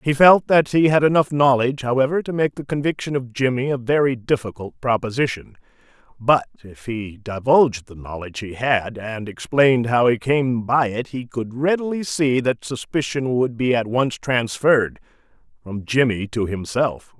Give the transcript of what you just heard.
He felt that he had enough knowledge, however, to make the conviction of Jimmy a very difficult proposition. But if he divulged the knowledge he had and explained how he came by it, he could readily see that suspicion would be at once transferred from Jimmy to himself.